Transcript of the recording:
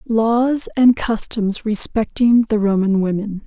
Laws and customs respecting the Roman women.